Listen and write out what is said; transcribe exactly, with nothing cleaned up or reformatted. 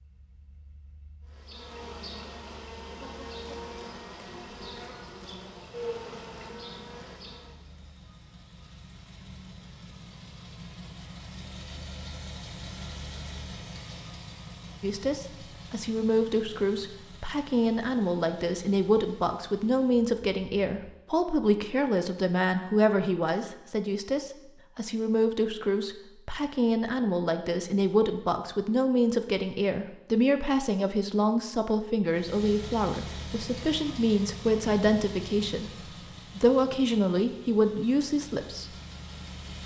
Eustace, as he removed the screws, packing an animal like this in a wooden box with no means of getting air. "Palpably careless of the man, whoever he was," said Eustace, as he removed the screws, packing an animal like this in a wooden box with no means of getting air. The mere passing of his long supple fingers over a flower was sufficient means for its identification, though occasionally he would use his lips.